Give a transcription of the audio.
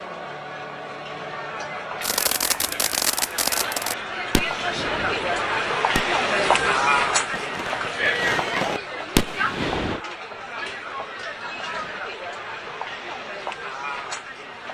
(no speech)